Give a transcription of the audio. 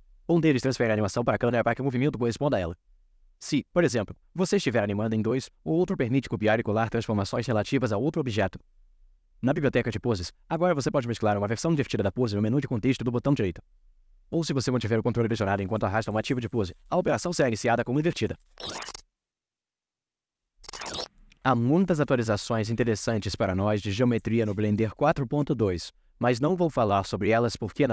Um deles transfere a animação para a câmera para que o movimento corresponda a ela. Se, por exemplo, você estiver animando em 2, o outro permite copiar e colar transformações relativas a outro objeto. Na biblioteca de poses, agora você pode mesclar uma versão divertida da pose no menu de contexto do botão direito. Ou se você mantiver o controle pressionado enquanto arrasta um ativo de pose, a operação será iniciada como invertida. Há muitas atualizações interessantes para nós de geometria no Blender 4.2, mas não vou falar sobre elas porque